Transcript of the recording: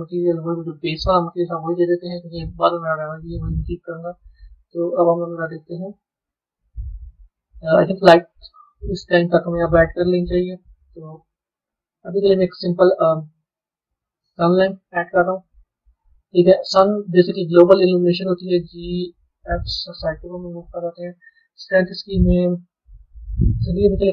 Material वही जो base वाला मटेरियल हम वही दे देते हैं, क्योंकि बाद में ये वही रिपीट करूँगा। तो अब हम बना देते हैं आई थिंक लाइट इस टाइम तक हमें अब ऐड कर लेनी चाहिए। तो अभी मैं एक सिंपल सन लैंप ऐड कर रहा हूँ, ठीक है। सन बेसिकली ग्लोबल इल्यूमिनेशन होती है, GF साइक्लोन में मूव कर रहे हैं। स्ट्रेंथ इसकी में